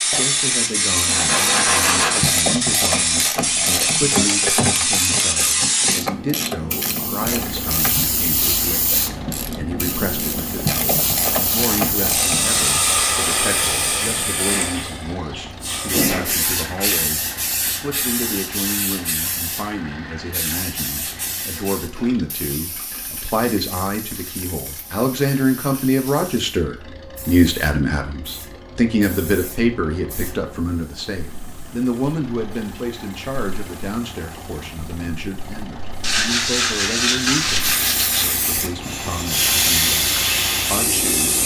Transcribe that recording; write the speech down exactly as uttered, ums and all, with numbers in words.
Just as they go ahead, one design will quickly extend themselves. As he did so, a cry of astonishment came to his lips, and he repressed it with difficulty. More interested than ever, the detective, just avoiding Missus Morse, who was passed into the hallway, slipped into the adjoining room, and finding, as he had imagined, a door between the two, applied his eye to the keyhole. Alexander and Company of Rochester, mused Adam Adams, thinking of the bit of paper he had picked up from under the safe. Then the woman who had been placed in charge of the downstairs portion of the mansion entered. "You go for a regular meeting," the policeman commented. "Aren't you?"